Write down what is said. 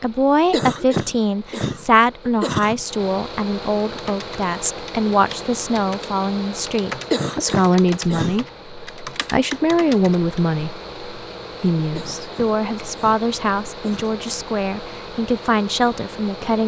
A boy of 15 sat on a high stool at an old oak desk and watched the snow falling in the street. A scholar needs money. I should marry a woman with money, he mused. The door of his father's house in George's Square, he could find shelter from the cutting